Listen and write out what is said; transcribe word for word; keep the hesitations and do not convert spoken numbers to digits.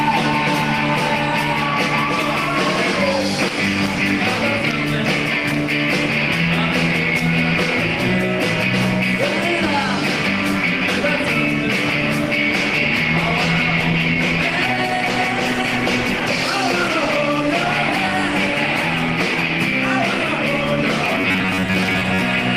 (no speech)